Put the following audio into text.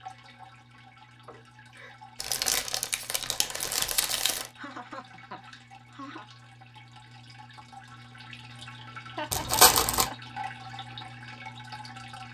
(no speech)